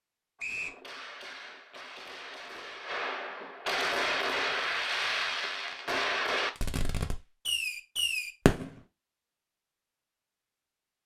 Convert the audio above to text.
(no speech)